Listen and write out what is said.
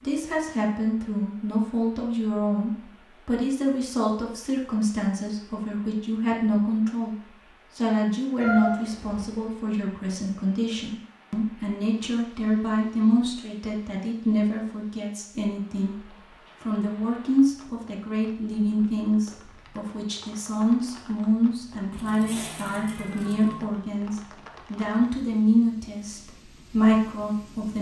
This has happened through no fault of your own, but is the result of circumstances over which you had no control, so that you were not responsible for your present condition, and nature thereby demonstrated that it never forgets anything, from the workings of the great living things, of which the suns, moons, and planets are but mere organs, down to the minutest microbe of the